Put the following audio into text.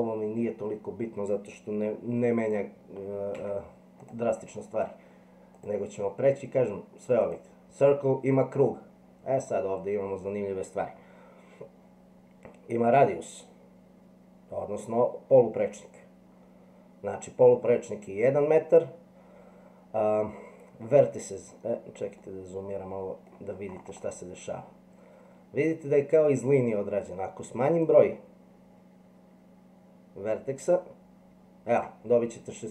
Ovo mi nije toliko bitno zato što ne menja drastično stvari. Nego ćemo preći, kažem, sve ovdje. Circle ima krug. Sad ovdje imamo zanimljive stvari. Ima radius, odnosno poluprečnik. Znači poluprečnik je 1 metar. Vertices, čekajte da zoomiram ovo da vidite šta se dešava. Vidite da je kao iz linije odrađen. Ako smanjim broj verteksa, evo, dobit ćete